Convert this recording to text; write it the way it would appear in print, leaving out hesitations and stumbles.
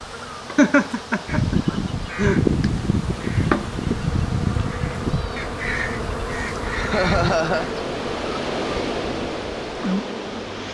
(no speech)